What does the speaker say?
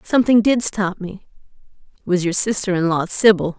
Something did stop me. It was your sister-in-law, Sybil.